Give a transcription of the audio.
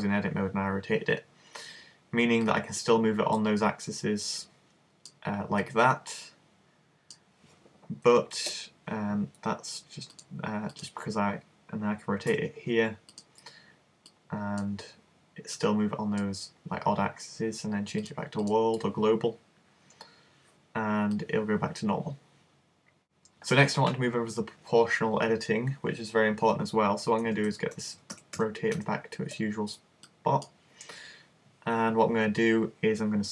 in edit mode and I rotated it, meaning that I can still move it on those axes like that, but that's just because and then I can rotate it here and still move it on those like odd axes, and then change it back to world or global, and it'll go back to normal. So next I want to move over to the proportional editing, which is very important as well. So what I'm going to do is get this rotated back to its usual spot, and what I'm going to do is I'm going to